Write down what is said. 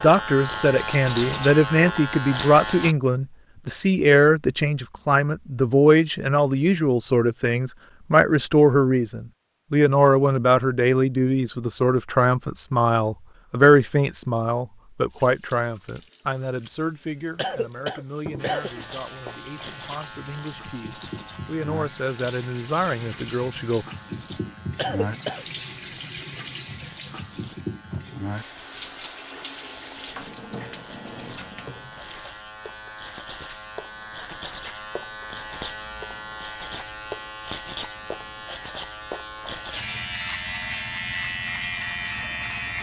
Doctors said at Candy that if Nancy could be brought to England, the sea air, the change of climate, the voyage, and all the usual sort of things might restore her reason. Leonora went about her daily duties with a sort of triumphant smile, a very faint smile, but quite triumphant. I'm that absurd figure, an American millionaire who's got one of the ancient haunts of English teeth. Leonora says that in desiring that the girl should go... Right.